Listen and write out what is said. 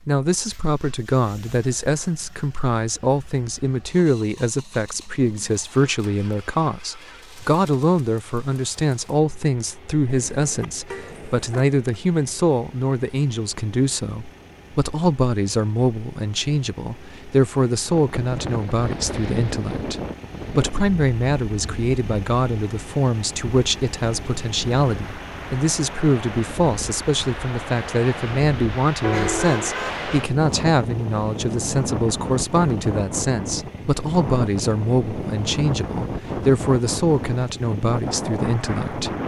Now this is proper to God, that his essence comprise all things immaterially as effects pre-exist virtually in their cause. God alone therefore understands all things through his essence, but neither the human soul nor the angels can do so. But all bodies are mobile and changeable, therefore the soul cannot know bodies through the intellect. But primary matter was created by God under the forms to which it has potentiality, and this is proved to be false, especially from the fact that if a man be wanting in a sense, he cannot have any knowledge of the sensibles corresponding to that sense. But all bodies are mobile and changeable, therefore the soul cannot know bodies through the intellect.